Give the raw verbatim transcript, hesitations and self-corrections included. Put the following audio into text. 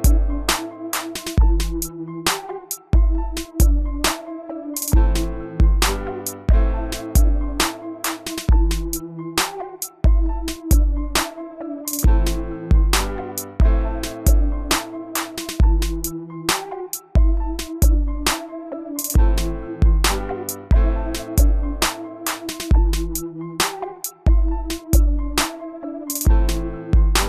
(no speech)